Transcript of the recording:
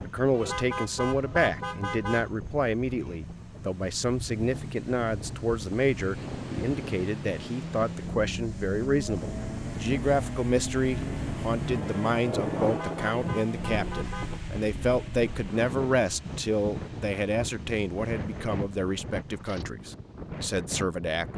The colonel was taken somewhat aback and did not reply immediately, though by some significant nods towards the major, he indicated that he thought the question very reasonable. Geographical mystery haunted the minds of both the Count and the captain, and they felt they could never rest till they had ascertained what had become of their respective countries, said Servadac.